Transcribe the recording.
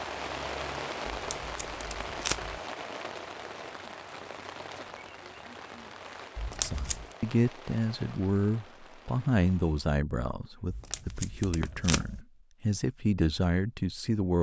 Get, as it were, behind those eyebrows with the peculiar turn, as if he desired to see the world